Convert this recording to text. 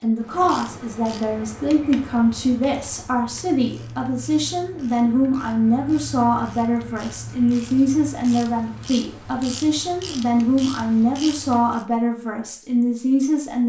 And the cause is that there is lately come to this, our city, a physician than whom I never saw a better versed in diseases and their remedy, a physician than whom I never saw a better versed in diseases and